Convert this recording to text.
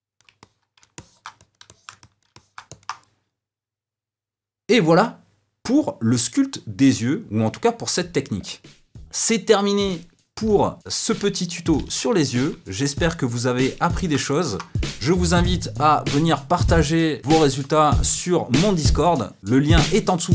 Et voilà pour le sculpte des yeux, ou en tout cas pour cette technique. C'est terminé pour ce petit tuto sur les yeux. J'espère que vous avez appris des choses. Je vous invite à venir partager vos résultats sur mon Discord. Le lien est en dessous